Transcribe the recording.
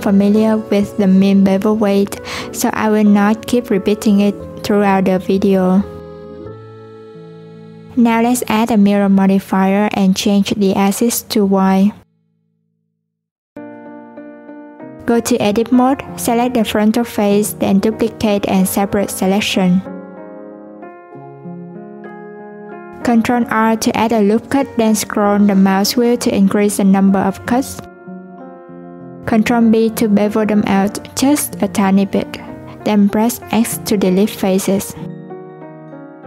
familiar with the mean bevel weight, so I will not keep repeating it throughout the video. Now let's add a mirror modifier and change the axis to Y. Go to Edit Mode, select the frontal face, then duplicate and separate selection. Ctrl R to add a loop cut, then scroll the mouse wheel to increase the number of cuts. Ctrl B to bevel them out just a tiny bit, then press X to delete faces.